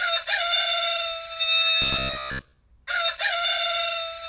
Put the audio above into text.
(no speech)